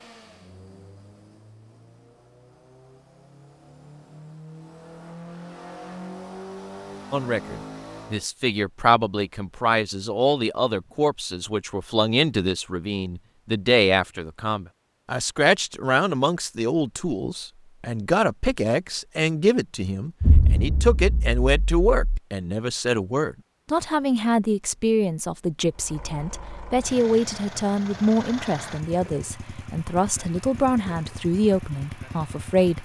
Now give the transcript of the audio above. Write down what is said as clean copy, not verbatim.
On record, this figure probably comprises all the other corpses which were flung into this ravine the day after the combat. I scratched around amongst the old tools and got a pickaxe and give it to him, and he took it and went to work and never said a word. Not having had the experience of the gypsy tent, Betty awaited her turn with more interest than the others and thrust her little brown hand through the opening, half afraid.